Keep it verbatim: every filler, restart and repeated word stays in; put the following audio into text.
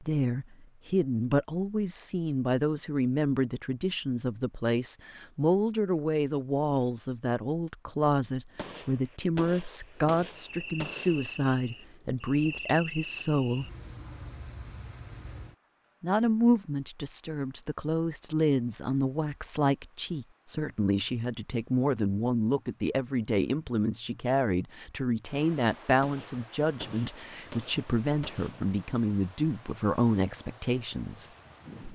There, hidden but always seen by those who remembered the traditions of the place, mouldered away the walls of that old closet where the timorous, God-stricken suicide had breathed out his soul. Not a movement disturbed the closed lids on the wax-like cheek. Certainly she had to take more than one look at the everyday implements she carried to retain that balance of judgment which should prevent her from becoming the dupe of her own expectations.